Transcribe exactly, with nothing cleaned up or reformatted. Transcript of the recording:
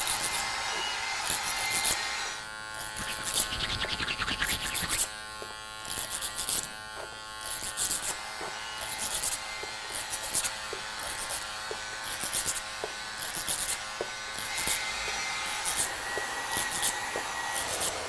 (no speech)